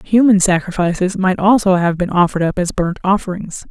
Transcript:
Human sacrifices might also have been offered up as burnt offerings.